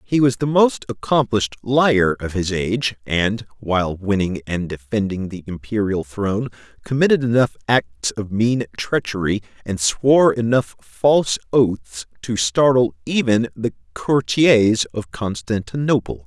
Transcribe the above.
He was the most accomplished liar of his age, and, while winning and defending the imperial throne, committed enough acts of mean treachery and swore enough false oaths to startle even the courtiers of Constantinople.